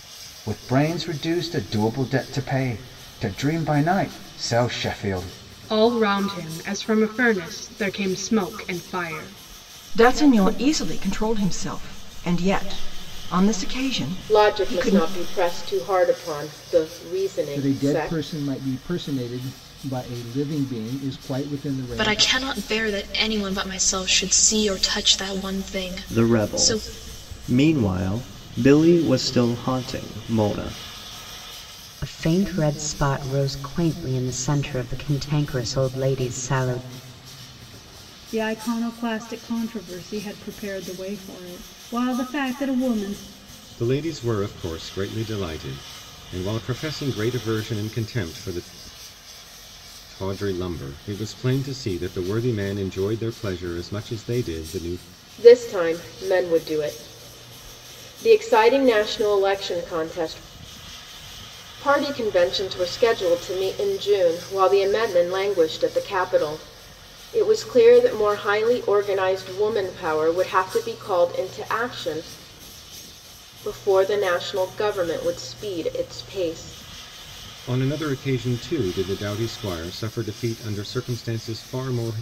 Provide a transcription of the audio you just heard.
With brains reduced a doable debt to pay, to dream by night, South Sheffield. All round him, as from a furnace, there came smoke and fire. D'Artagnan easily controlled himself, and yet, on this occasion... Logic must not be pressed too hard upon the reasoning. That a dead person might be personated by a living being is quite within the range. But I cannot bear that anyone but myself should see or touch that one thing. The rebel. Meanwhile, Billy was still haunting Mona. A faint red spot rose quaintly in the center of the cantankerous old lady's sallow. The iconoclastic controversy had prepared the way for it, while the fact that a woman... The ladies were, of course, greatly delighted, and while professing great aversion and contempt for the tawdry lumber, it was plain to see that the worthy man enjoyed their pleasure as much as they did the new... This time, men would do it. The exciting national election contest. Party conventions were scheduled to meet in June, while the amendment languished at the capital. It was clear that more highly organized woman power would have to be called into action before the national government would speed its pace. On another occasion, too, did the doughty squire suffer defeat under circumstances far more